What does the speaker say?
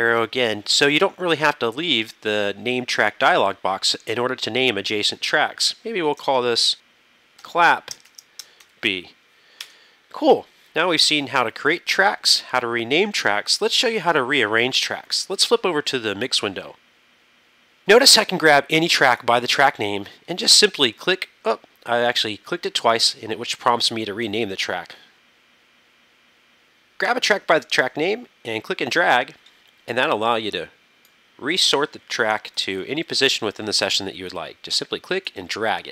arrow again. So you don't really have to leave the name track dialog box in order to name adjacent tracks. Maybe we'll call this clap B. Cool. Now we've seen how to create tracks, how to rename tracks. Let's show you how to rearrange tracks. Let's flip over to the mix window. Notice I can grab any track by the track name and just simply click. Oh, I actually clicked it twice, and which prompts me to rename the track. Grab a track by the track name and click and drag, and that'll allow you to resort the track to any position within the session that you would like. Just simply click and drag it.